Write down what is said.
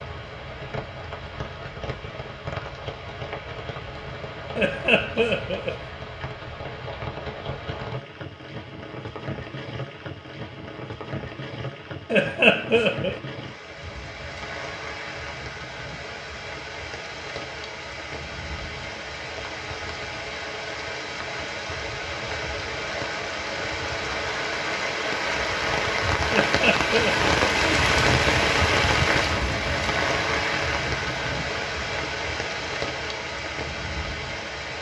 (no speech)